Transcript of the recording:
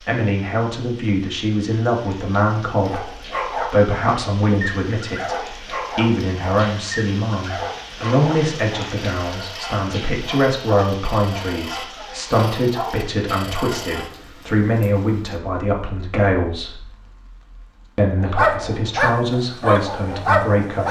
Emily held to the view that she was in love with the man Cobb, though perhaps unwilling to admit it, even in her own silly mind. Along this edge of the Downs stands a picturesque row of pine trees, stunted, bittered and twisted through many a winter by the upland gales. Then in the pockets of his trousers, waistcoat and greatcoat